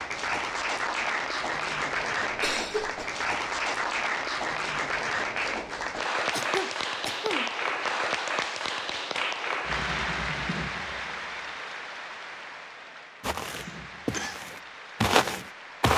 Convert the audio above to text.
(no speech)